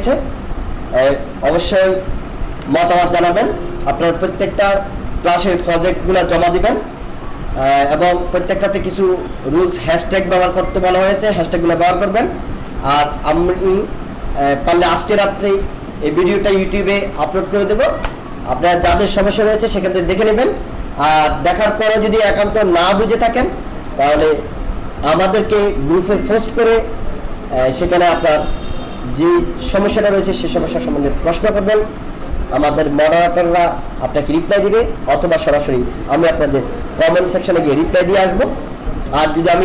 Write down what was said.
অবশ্যই মতামত জানাবেন। আপনার প্রত্যেকটা ক্লাসের প্রজেক্টগুলো জমা দিবেন এবং প্রত্যেকটাতে কিছু রুলস হ্যাশট্যাগ ব্যবহার করতে বলা হয়েছে, হ্যাশট্যাগুলো ব্যবহার করবেন। আর আমি পারলে আজকে রাত্রেই এই ভিডিওটা ইউটিউবে আপলোড করে দেবো। আপনারা যাদের সমস্যা রয়েছে সেখান থেকে দেখে নেবেন। আর দেখার পরে যদি একান্ত না বুঝে থাকেন তাহলে আমাদেরকে গ্রুপে পোস্ট করে সেখানে আপনার যে সমস্যাটা রয়েছে সেই সমস্যার সম্বন্ধে প্রশ্ন করবেন। আমাদের মডারেটররা আপনাকে রিপ্লাই দিবে, অথবা সরাসরি আমি আপনাদের কমেন্ট সেকশনে গিয়ে রিপ্লাই দিয়ে আসবো। আর যদি আমি